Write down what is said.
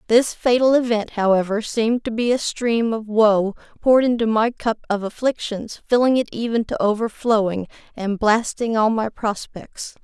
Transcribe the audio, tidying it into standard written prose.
This fatal event, however, seemed to be a stream of woe poured into my cup of afflictions, filling it even to overflowing, and blasting all my prospects.